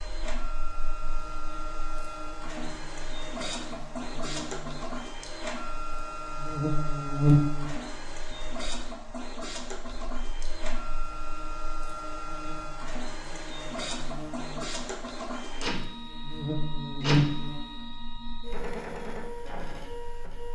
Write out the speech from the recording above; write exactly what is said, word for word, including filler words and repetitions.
(no speech)